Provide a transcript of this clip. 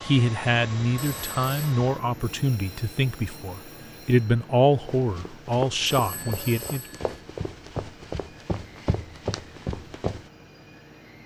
He had had neither time nor opportunity to think before. It had been all horror, all shock when he had